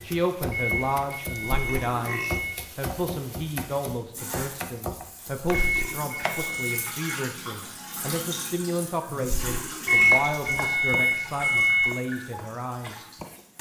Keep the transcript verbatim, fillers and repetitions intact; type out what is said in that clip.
She opened her large and languid eyes. Her bosom heaved almost to bursting. Her pulses throbbed quickly and feverishly, and as the stimulant operated, the wild luster of excitement blazed in her eyes.